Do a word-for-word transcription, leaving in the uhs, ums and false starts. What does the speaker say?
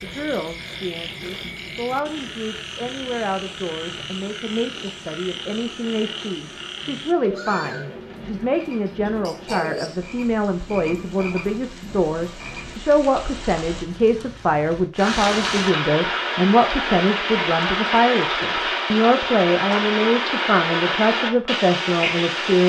The girl, she answered, go out in groups anywhere out of doors and make a nature study of anything they see. She's really fine. She's making a general chart of the female employees of one of the biggest stores to show what percentage, in case of fire, would jump out of the window and what percentage would run to the fire escape. In your play, I am amazed to find the touch of the professional and experience